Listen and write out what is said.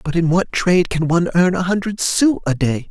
But in what trade can one earn 100 sous a day?